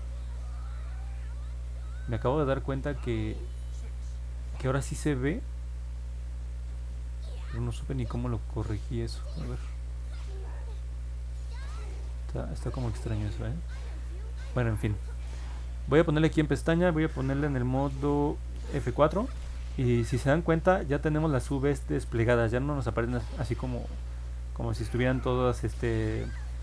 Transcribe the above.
Me acabo de dar cuenta que ahora sí se ve, pero no supe ni cómo lo corregí eso. A ver. Está como extraño eso, ¿eh? Bueno, en fin. Voy a ponerle aquí en pestaña, voy a ponerle en el modo F4. Y si se dan cuenta, ya tenemos las UVs desplegadas. Ya no nos aparecen así como si estuvieran todas